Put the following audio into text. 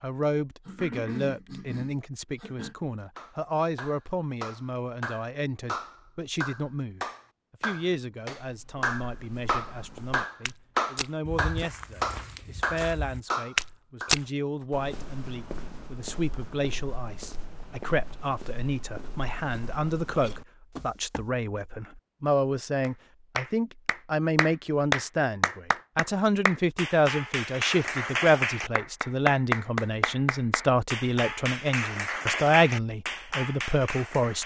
A robed figure lurked in an inconspicuous corner. Her eyes were upon me as Moa and I entered, but she did not move. A few years ago, as time might be measured astronomically, it was no more than yesterday. This fair landscape was congealed white and bleak, with a sweep of glacial ice. I crept after Anita, my hand under the cloak, clutched the ray weapon. Moa was saying, "I think I may make you understand, Greg." At 150,000 feet, I shifted the gravity plates to the landing combinations and started the electronic engines, just diagonally over the purple forest